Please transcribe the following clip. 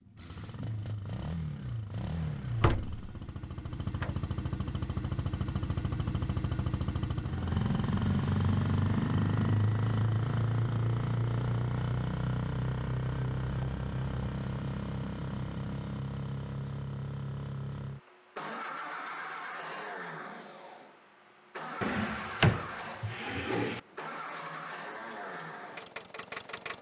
(no speech)